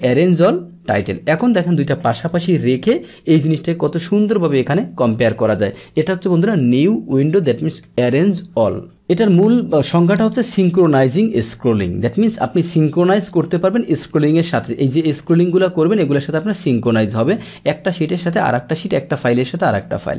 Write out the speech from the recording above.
Arrange all title. এখন দেখেন দুইটা পাশাপাশি রেখে এই জিনিসটাকে কত সুন্দরভাবে এখানে কম্পেয়ার করা যায়। এটা হচ্ছে বন্ধুরা new window, that means arrange all. এটার মূল সংজ্ঞাটা হচ্ছে সিঙ্ক্রোনাইজিং স্ক্রোলিং, দ্যাট মিনস আপনি সিঙ্ক্রোনাইজ করতে পারবেন স্ক্রোলিংয়ের সাথে। এই যে স্ক্রোলিংগুলো করবেন এগুলোর সাথে আপনার সিঙ্ক্রোনাইজ হবে, একটা শিটের সাথে আর একটা শিট, একটা ফাইলের সাথে আর একটা ফাইল।